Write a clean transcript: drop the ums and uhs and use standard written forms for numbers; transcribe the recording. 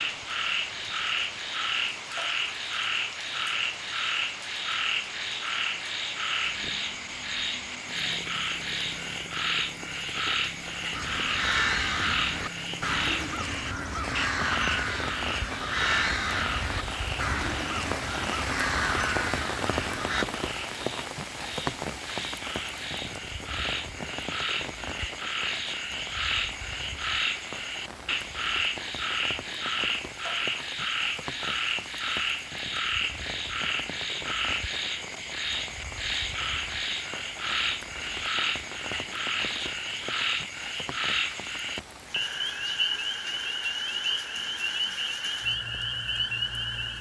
(no speech)